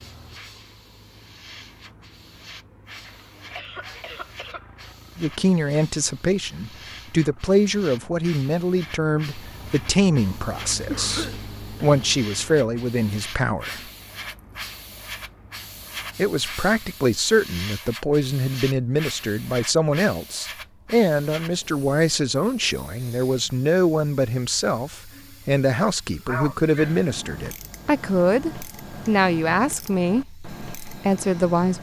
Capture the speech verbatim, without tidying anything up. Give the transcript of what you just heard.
The keener anticipation to the pleasure of what he mentally termed the taming process, once she was fairly within his power. It was practically certain that the poison had been administered by someone else, and on Mister Weiss's own showing, there was no one but himself and the housekeeper who could have administered it. I could, now you ask me, answered the wise